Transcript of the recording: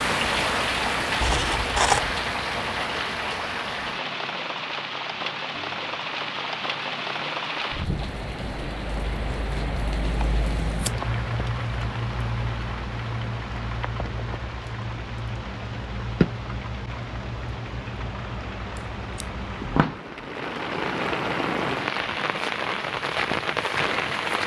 (no speech)